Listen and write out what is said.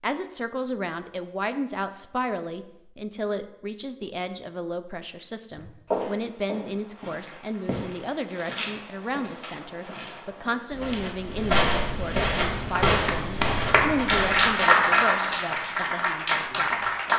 As it circles around, it widens out spirally until it reaches the edge of a low-pressure system, when it bends in its course and moves in the other direction at around the center, but constantly moving inward toward it in a spiral form and in a direction that is reversed to that of the hands of the fly.